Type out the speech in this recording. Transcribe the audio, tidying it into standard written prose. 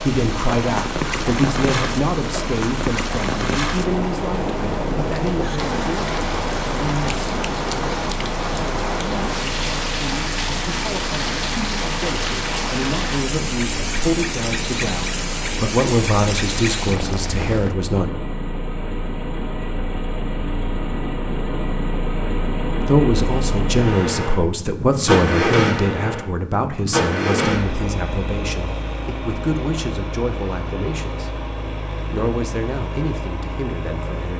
He then cried out that these men had not abstained from affronting him even in his lifetime, but that in their old age they must fall upon him too identically, and in that way literally pulled him down to the ground. But what were Varus's discourses to Herod was not. Though it was also generally supposed that whatsoever Herod did afterward about his son was done with his approbation, with good wishes of joyful acclamations. Nor was there now anything to hinder them from entertaining